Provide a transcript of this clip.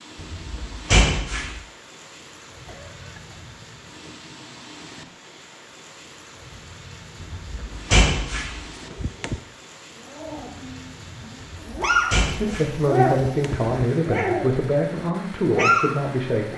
Slowly letting things calm, maybe, but with the back arm tool should not be shaken.